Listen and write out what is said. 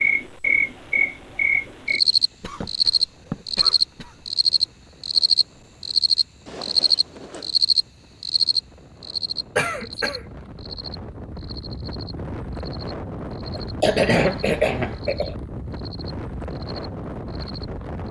(no speech)